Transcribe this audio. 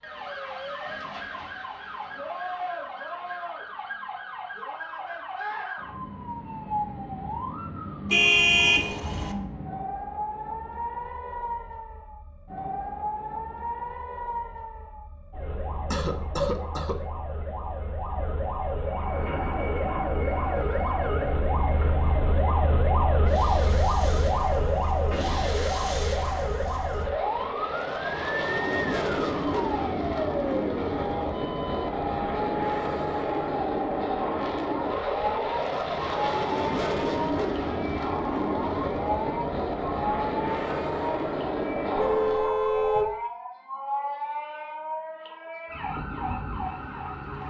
(no speech)